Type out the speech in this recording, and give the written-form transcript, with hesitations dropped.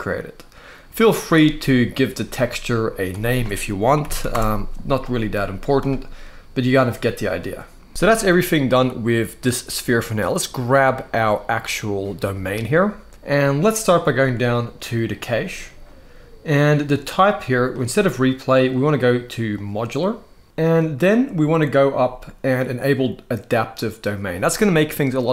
created. Feel free to give the texture a name if you want, not really that important, but you kind of get the idea. So that's everything done with this sphere for now. Let's grab our actual domain here. And let's start by going down to the cache. And the type here, instead of replay, we want to go to modular. And then we want to go up and enable adaptive domain. That's going to make things a lot